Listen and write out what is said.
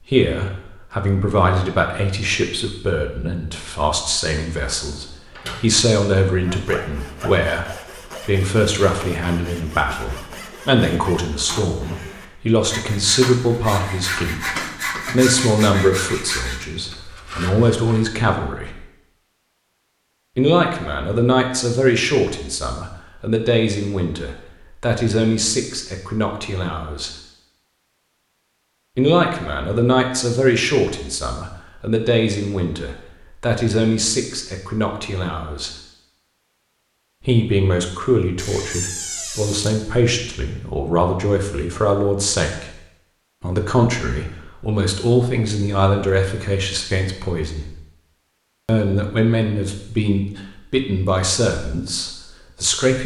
Here, having provided about 80 ships of burden and fast-sailing vessels, he sailed over into Britain, where, being first roughly handled in battle, and then caught in a storm, he lost a considerable part of his fleet, no small number of foot soldiers, and almost all his cavalry. In like manner, the nights are very short in summer, and the days in winter, that is only 6 equinoctial hours. In like manner, the nights are very short in summer, and the days in winter, that is only 6 equinoctial hours. He, being most cruelly tortured, bore the same patiently, or rather joyfully, for our Lord's sake. On the contrary, almost all things in the island are efficacious against poison. Learn that when men have been bitten by serpents, the scraping